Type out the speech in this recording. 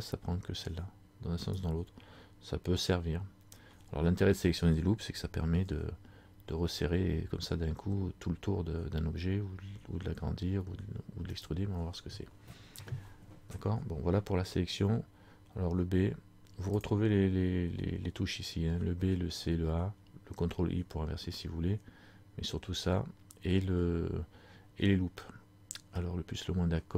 ça prend que celle-là, dans un sens ou dans l'autre. Ça peut servir. Alors l'intérêt de sélectionner des loops, c'est que ça permet de resserrer comme ça d'un coup tout le tour d'un objet, ou de l'agrandir, ou de l'extruder, mais on va voir ce que c'est. D'accord. Bon, voilà pour la sélection. Alors le B, vous retrouvez les touches ici, hein, le B, le C, le A, le CTRL I pour inverser si vous voulez, mais surtout ça, et les loops. Alors le plus, le moins d'accord.